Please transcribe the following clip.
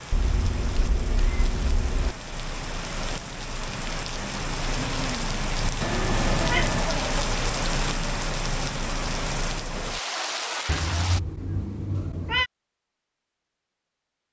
(no speech)